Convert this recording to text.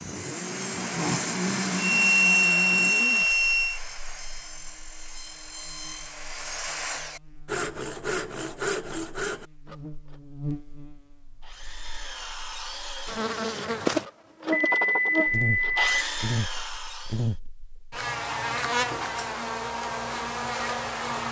(no speech)